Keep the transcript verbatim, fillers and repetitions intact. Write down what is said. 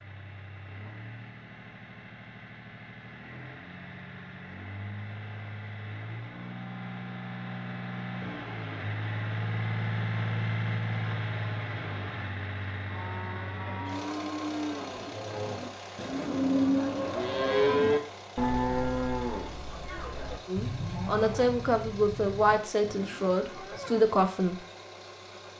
On a table covered with a white satin shroud stood a coffin.